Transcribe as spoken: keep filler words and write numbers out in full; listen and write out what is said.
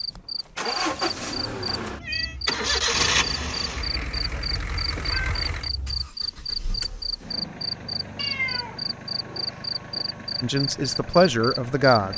Vengeance is the pleasure of the gods.